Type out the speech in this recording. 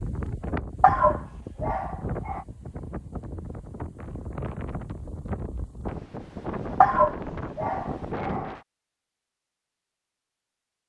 (no speech)